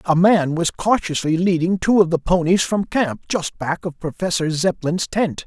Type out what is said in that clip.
A man was cautiously leading 2 of the ponies from camp just back of Professor Zeppelin's tent.